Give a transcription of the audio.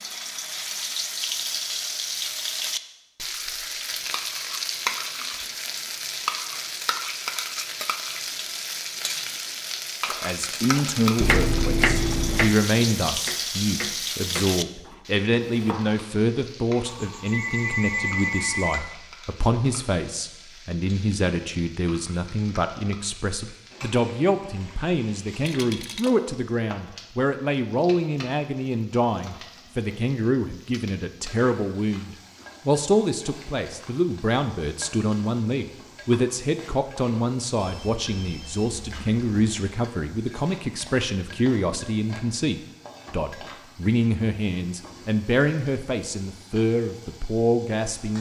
As internal earthquakes, we remain thus, mute, absorbed, evidently with no further thought of anything connected with this life. Upon his face, and in his attitude, there was nothing but inexpressible. The dog yelped in pain as the kangaroo threw it to the ground, where it lay rolling in agony and dying, for the kangaroo had given it a terrible wound. Whilst all this took place, the little brown bird stood on one leg, with its head cocked on one side, watching the exhausted kangaroo's recovery with a comic expression of curiosity and conceit. Dot, wringing her hands and burying her face in the fur of the poor gasping